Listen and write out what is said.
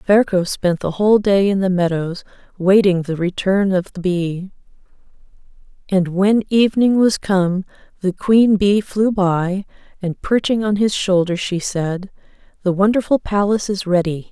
Ferko spent the whole day in the meadows, waiting the return of the bee. And when evening was come, the queen bee flew by, and perching on his shoulder she said, "The wonderful palace is ready.